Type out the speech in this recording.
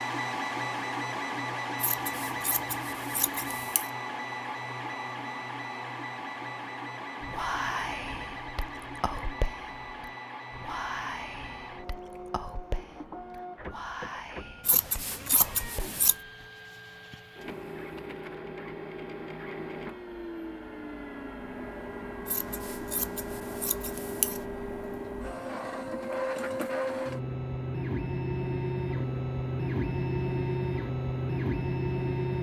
(no speech)